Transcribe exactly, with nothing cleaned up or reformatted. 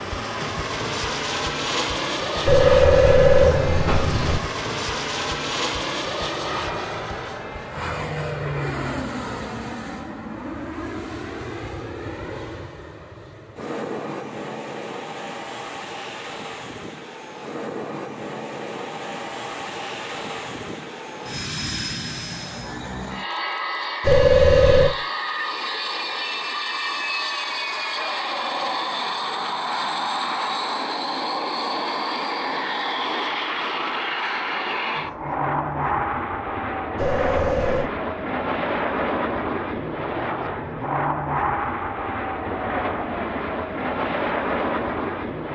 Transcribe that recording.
(no speech)